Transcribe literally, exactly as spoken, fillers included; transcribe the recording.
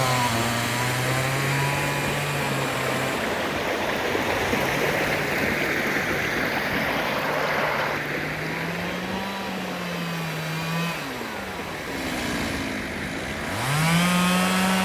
(no speech)